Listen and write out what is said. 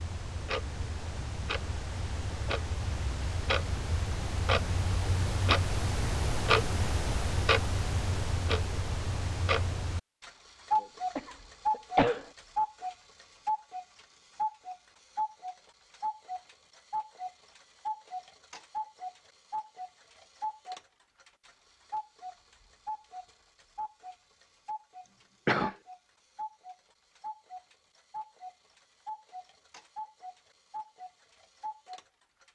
(no speech)